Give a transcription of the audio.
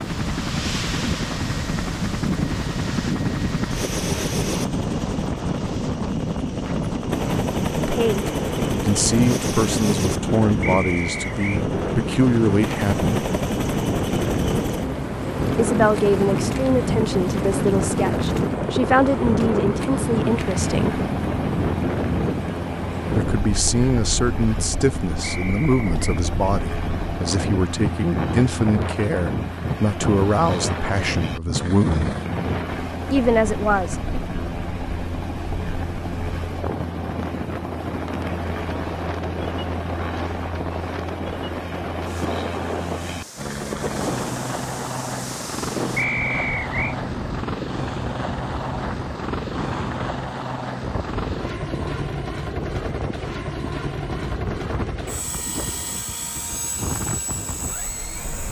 Conceived persons with torn bodies to be peculiarly happy. Isabel gave an extreme attention to this little sketch. She found it indeed intensely interesting. There could be seen a certain stiffness in the movements of his body, as if he were taking infinite care not to arouse the passion of his wound. Even as it was,